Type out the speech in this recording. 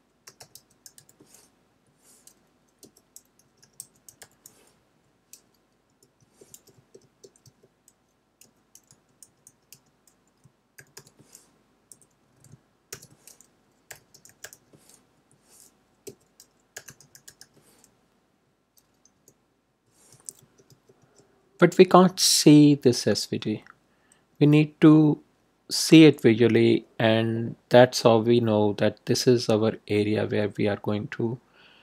But we can't see this SVG. We need to see it visually, and that's how we know that this is our area where we are going to